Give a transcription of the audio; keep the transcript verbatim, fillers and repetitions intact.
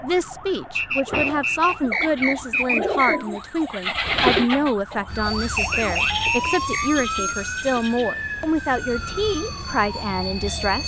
This speech, which would have softened good Missus Lynde's heart in a twinkling, had no effect on Missus Barrett, except to irritate her still more. "Without your tea?" cried Anne in distress.